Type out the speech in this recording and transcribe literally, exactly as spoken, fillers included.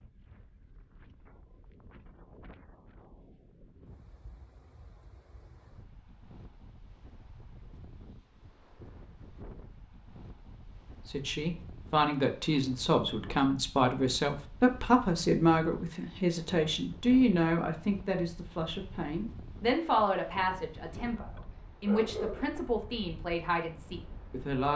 said she, finding that tears and sobs would come in spite of herself. "But, Papa," said Margaret with hesitation, "do you know, I think that is the flush of pain." Then followed a passage a tempo in which the principal theme played hide and seek. With her